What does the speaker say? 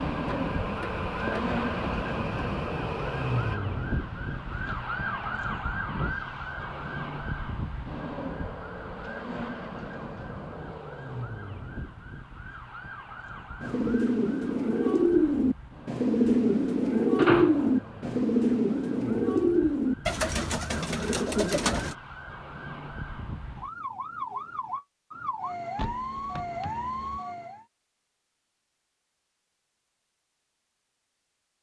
(no speech)